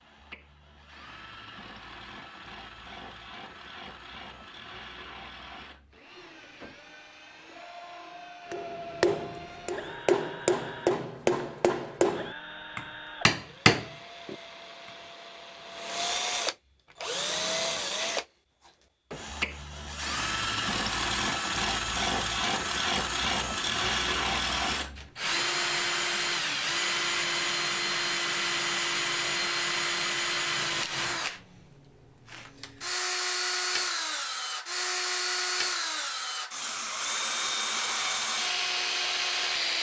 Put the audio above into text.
(no speech)